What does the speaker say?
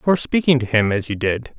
or speaking to him as you did,